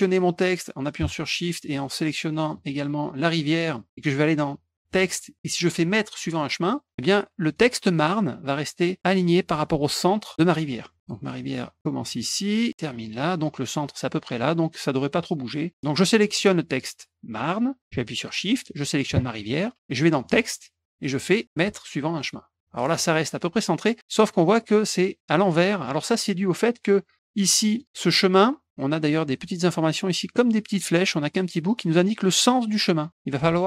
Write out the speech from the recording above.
mon texte en appuyant sur Shift et en sélectionnant également la rivière et que je vais aller dans texte, et si je fais mettre suivant un chemin, eh bien le texte Marne va rester aligné par rapport au centre de ma rivière. Donc ma rivière commence ici, termine là, donc le centre c'est à peu près là, donc ça ne devrait pas trop bouger. Donc je sélectionne le texte Marne, j'appuie sur Shift, je sélectionne ma rivière, et je vais dans texte, et je fais mettre suivant un chemin. Alors là ça reste à peu près centré, sauf qu'on voit que c'est à l'envers. Alors ça c'est dû au fait que ici, ce chemin, on a d'ailleurs des petites informations ici, comme des petites flèches, on n'a qu'un petit bout qui nous indique le sens du chemin. Il va falloir